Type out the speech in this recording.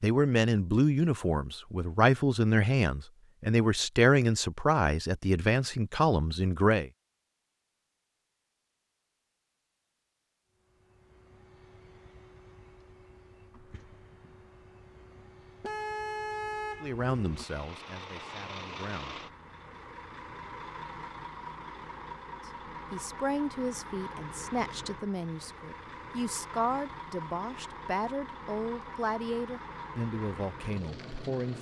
They were men in blue uniforms with rifles in their hands, and they were staring in surprise at the advancing columns in gray. Around themselves as they sat on the ground. He sprang to his feet and snatched at the manuscript. "You scarred, debauched, battered old gladiator." Into a volcano pouring